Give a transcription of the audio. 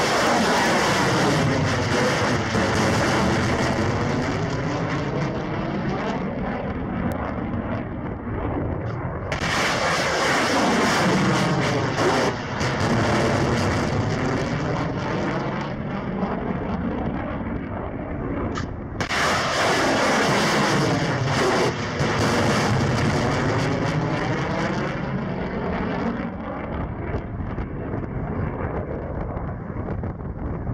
(no speech)